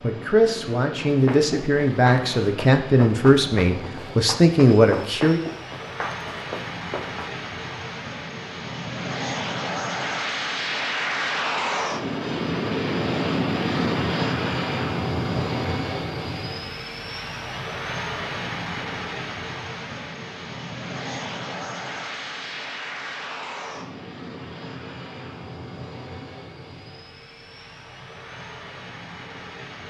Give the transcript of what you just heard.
With Chris watching the disappearing backs of the captain and first mate, was thinking what a curious...